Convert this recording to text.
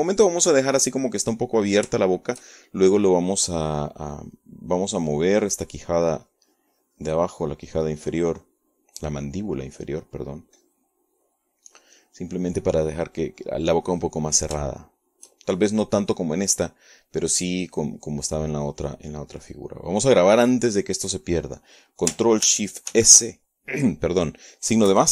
De momento vamos a dejar así como que está un poco abierta la boca. Luego lo vamos a mover esta quijada de abajo, la quijada inferior, la mandíbula inferior, perdón. Simplemente para dejar que la boca un poco más cerrada. Tal vez no tanto como en esta, pero sí como estaba en la otra figura. Vamos a grabar antes de que esto se pierda. Control Shift S, perdón, signo de más.